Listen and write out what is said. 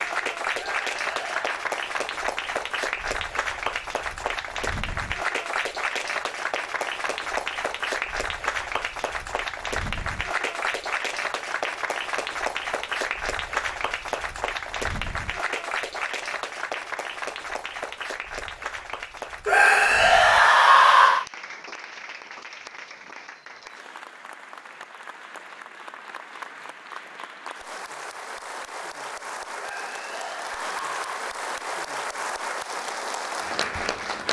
(no speech)